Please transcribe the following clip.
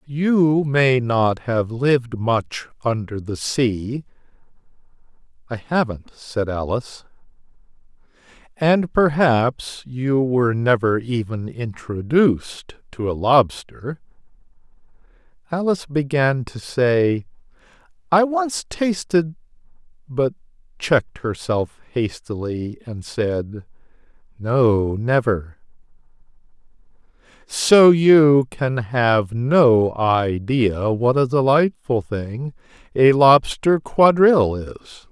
You may not have lived much under the sea." "I haven't," said Alice. "And perhaps you were never even introduced to a lobster." Alice began to say, "I once tasted," but checked herself hastily and said, "No, never." "So you can have no idea what a delightful thing a lobster quadrille is."